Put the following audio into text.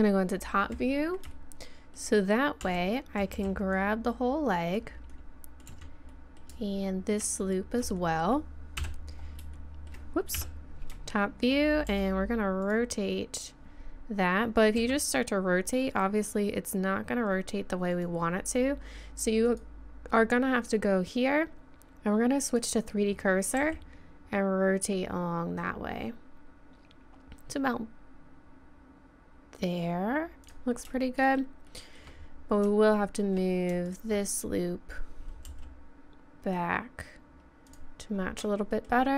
I'm gonna go into top view, so that way I can grab the whole leg and this loop as well. Whoops. Top view, and we're gonna rotate that, but if you just start to rotate, obviously it's not gonna rotate the way we want it to, so you are gonna have to go here, and we're gonna switch to 3D cursor and rotate along that way. It's about there. Looks pretty good, but we will have to move this loop back to match a little bit better.